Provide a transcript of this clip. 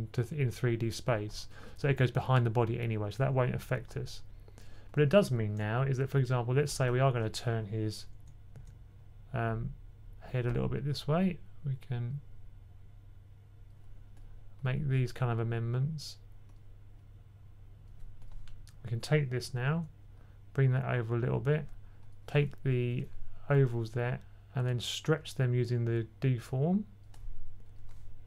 in 3D space, so it goes behind the body anyway, so that won't affect us. But it does mean now is that, for example, let's say we are going to turn his head a little bit this way. We can make these kind of amendments. We can take this now, bring that over a little bit, take the ovals there and then stretch them using the deform.